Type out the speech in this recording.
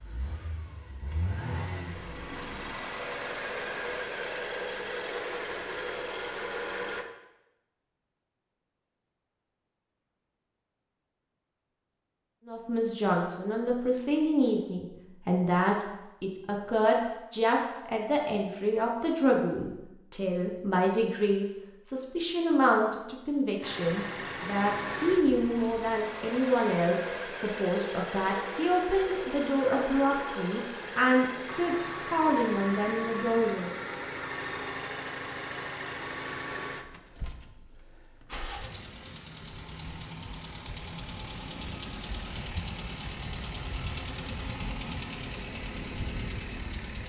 Of Miss Johnson on the preceding evening, and that it occurred just at the entry of the dragoon, till by degrees suspicion amounted to conviction that he knew more than anyone else supposed of that. He opened the door abruptly and stood scowling on them in the doorway.